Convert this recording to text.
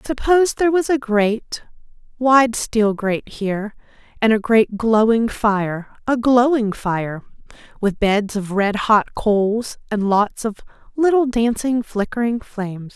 Suppose there was a great, wide steel grate here, and a great glowing fire, with beds of red-hot coals and lots of little dancing, flickering flames.